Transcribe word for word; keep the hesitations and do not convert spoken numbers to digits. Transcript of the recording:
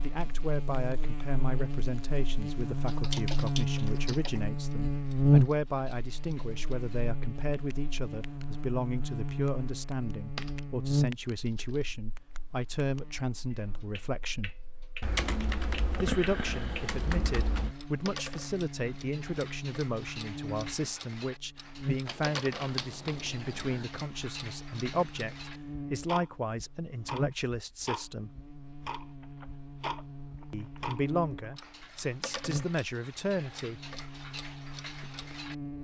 The act whereby I compare my representations with the faculty of cognition which originates them, and whereby I distinguish whether they are compared with each other as belonging to the pure understanding or to sensuous intuition, I term transcendental reflection. This reduction, if admitted, would much facilitate the introduction of emotion into our system, which, being founded on the distinction between the consciousness and the object, is likewise an intellectualist system, and be longer, since 'tis the measure of eternity.